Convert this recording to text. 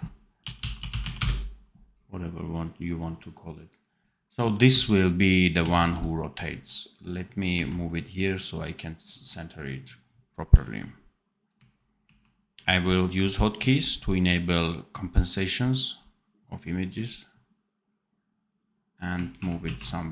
whatever you want to call it. So this will be the one who rotates. Let me move it here so I can center it properly. I will use hotkeys to enable compensations of images and move it somewhere.